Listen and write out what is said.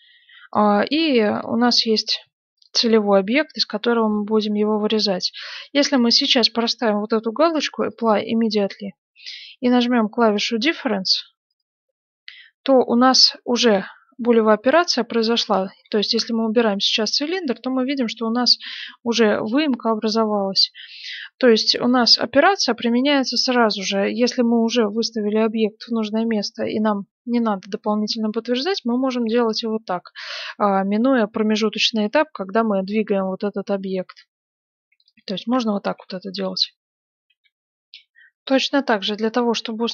И у нас есть целевой объект, из которого мы будем его вырезать. Если мы сейчас проставим вот эту галочку Apply Immediately и нажмем клавишу Difference, то у нас уже булевая операция произошла. То есть, если мы убираем сейчас цилиндр, то мы видим, что у нас уже выемка образовалась. То есть, у нас операция применяется сразу же. Если мы уже выставили объект в нужное место и нам не надо дополнительно подтверждать, мы можем делать его так, минуя промежуточный этап, когда мы двигаем вот этот объект. То есть, можно вот так вот это делать. Точно так же, для того, чтобы